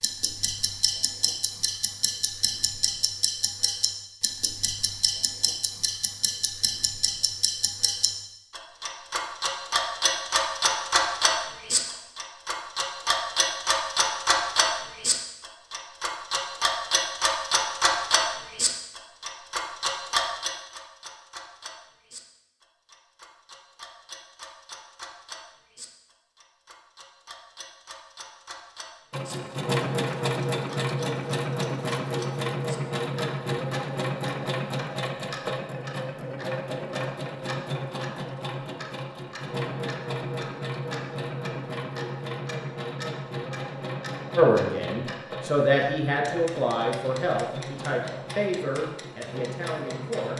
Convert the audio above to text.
Again, so that he had to apply for help. He typed favor at the Italian court,